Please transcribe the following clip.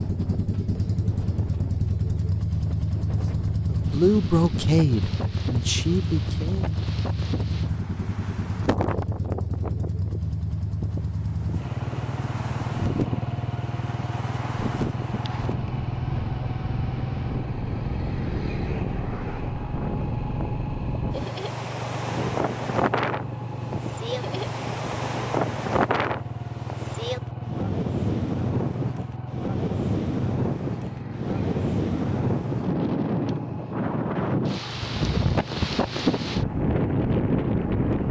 Blue brocade, and she became.